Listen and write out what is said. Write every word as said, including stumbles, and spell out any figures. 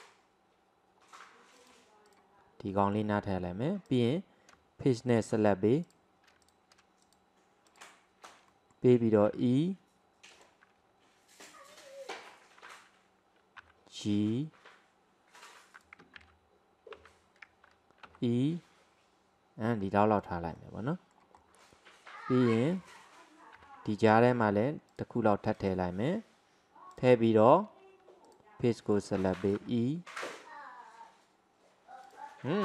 ဒီကောင်းလေးနားထည့်လိုက်မယ်ပြီးရင် page နဲ့ select ပေးပေးပြီးတော့ e g e အဲဒီလောက်လောက်ထားလိုက်မယ်ပေါ့နော်ပြီးရင်ဒီကြားထဲမှာလည်းတစ်ခုလောက်ထပ်ထည့်လိုက်မယ်ထည့်ပြီးတော့ page ကို select ပေး e